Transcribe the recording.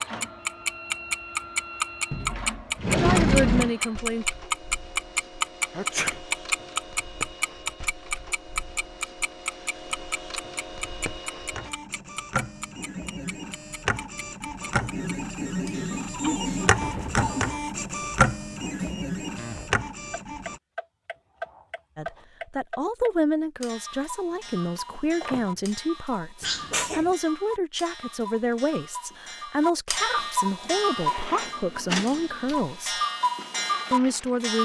I've heard many complaints. That all the women and girls dress alike in those queer gowns in 2 parts, and those embroidered jackets over their waists, and those caps and horrible pot hooks and long curls. And restore the